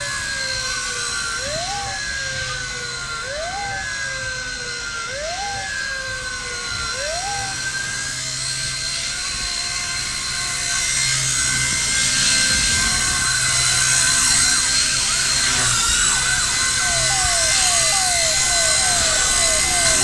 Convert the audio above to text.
(no speech)